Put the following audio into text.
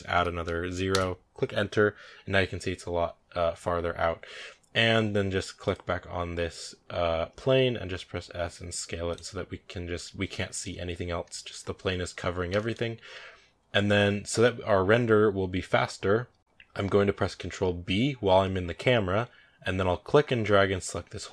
add another 0, click enter, and now you can see it's a lot farther out. And then just click back on this plane and just press S and scale it so that we can't see anything else, just the plane is covering everything. And then so that our render will be faster, I'm going to press Control B while I'm in the camera, and then I'll click and drag and select this